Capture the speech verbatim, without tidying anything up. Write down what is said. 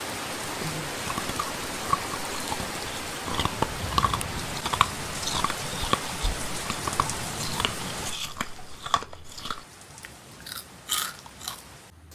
(no speech)